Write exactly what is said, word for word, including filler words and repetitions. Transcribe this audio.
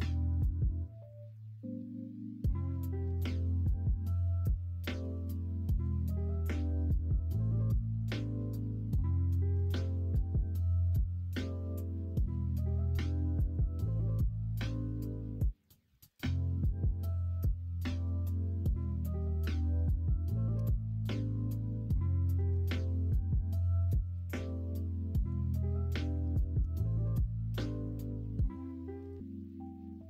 (no speech)